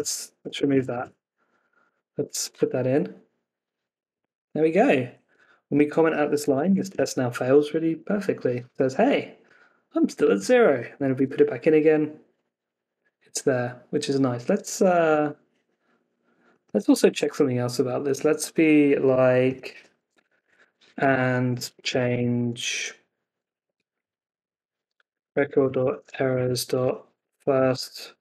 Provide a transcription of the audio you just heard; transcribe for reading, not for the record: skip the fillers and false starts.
let's remove that. Let's put that in. There we go. When we comment out this line, this test now fails really perfectly. It says, hey, I'm still at 0. And then if we put it back in again, it's there, which is nice. Let's also check something else about this. Let's be like, and change record.errors.first